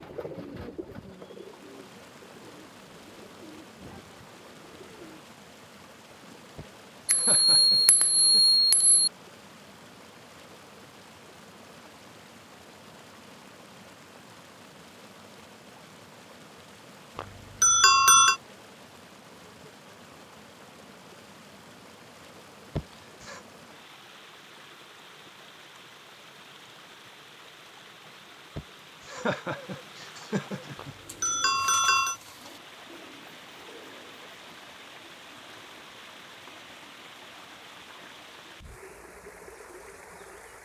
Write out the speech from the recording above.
(no speech)